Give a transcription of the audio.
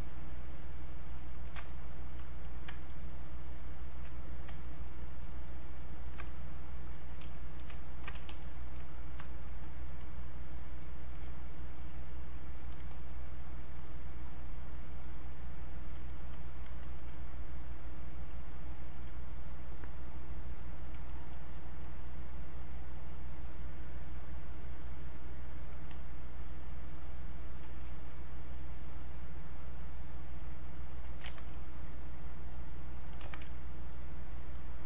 (no speech)